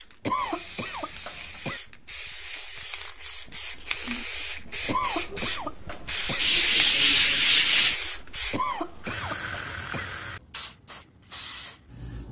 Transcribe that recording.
(no speech)